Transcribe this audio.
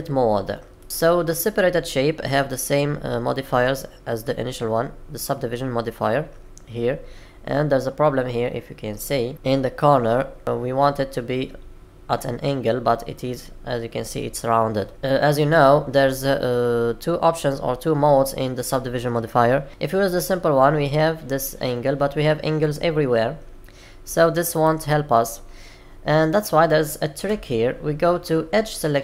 mode. So the separated shape have the same modifiers as the initial one, the subdivision modifier here, and there's a problem here. If you can see in the corner, we want it to be at an angle, but it is, as you can see, it's rounded. As you know, there's two options or two modes in the subdivision modifier. If it was the simple one, we have this angle, but we have angles everywhere, so this won't help us, and that's why there's a trick here. We go to edge